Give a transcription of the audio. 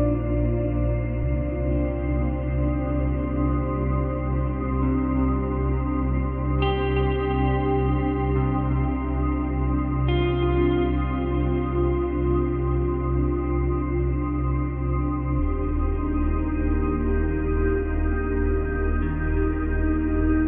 (no speech)